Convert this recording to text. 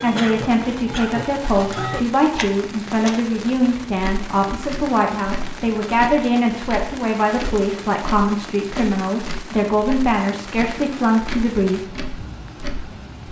As they attempted to take up their posts 2 by 2 in front of the reviewing stand opposite the White House, they were gathered in and swept away by the police like common street criminals, their golden banners scarcely flung to the breeze.